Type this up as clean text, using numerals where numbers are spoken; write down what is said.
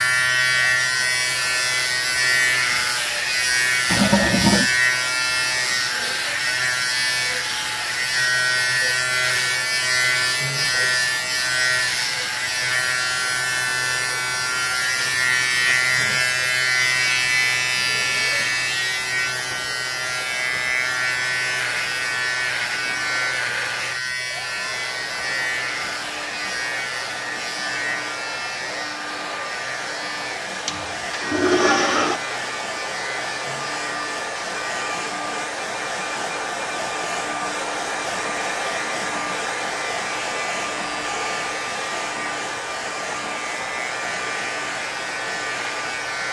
(no speech)